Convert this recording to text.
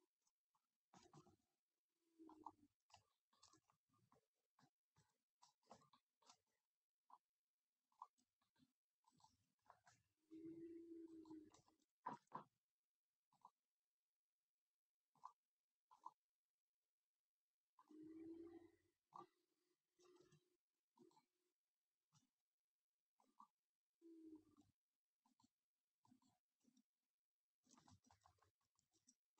(no speech)